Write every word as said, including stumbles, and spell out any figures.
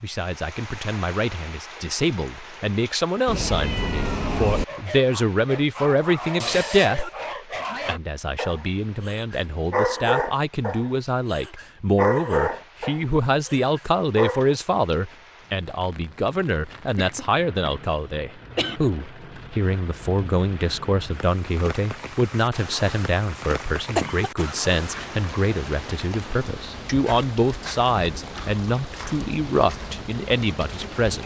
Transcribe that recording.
Besides, I can pretend my right hand is disabled and make someone else sign for me, for there's a remedy for everything except death. And as I shall be in command and hold the staff, I can do as I like. Moreover, he who has the alcalde for his father, and I'll be governor, and that's higher than alcalde." Who, hearing the foregoing discourse of Don Quixote, would not have set him down for a person of great good sense and greater rectitude of purpose, "you on both sides, and not to erupt in anybody's presence."